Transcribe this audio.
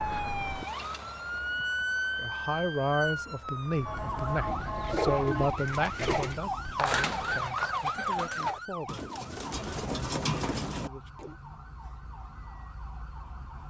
A high rise of the nape of the neck. Sorry about the neck, when that turns considerably forward.